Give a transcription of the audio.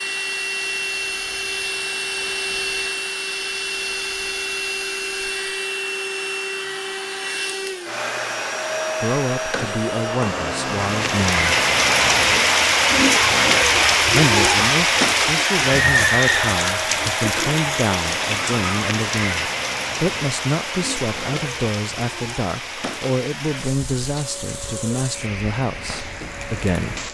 Grow up to be a wondrous wild man. Many of the most successful writers of our time have been turned down again and again. It must not be swept out of doors after dark, or it will bring disaster to the master of the house. Again.